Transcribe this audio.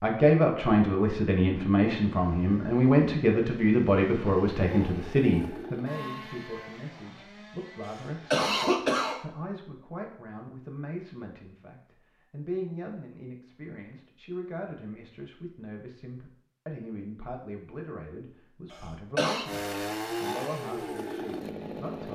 I gave up trying to elicit any information from him, and we went together to view the body before it was taken to the city. The maid who brought the message looked rather excited. Her eyes were quite round with amazement, in fact, and being young and inexperienced, she regarded her mistress with nervous sympathy. Having been partly obliterated was part of religion. The lower half of the sheet, not